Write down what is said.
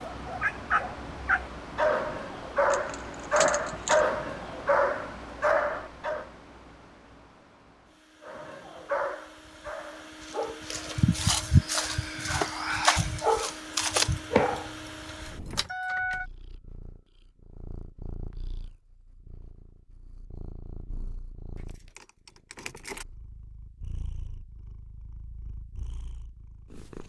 (no speech)